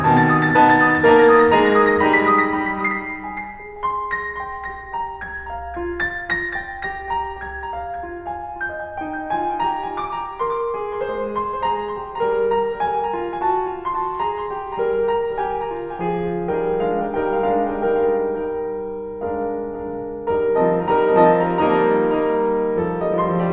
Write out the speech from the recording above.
(no speech)